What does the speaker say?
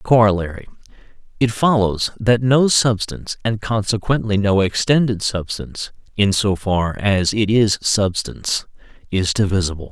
Corollary. It follows that no substance, and consequently no extended substance, insofar as it is substance, is divisible.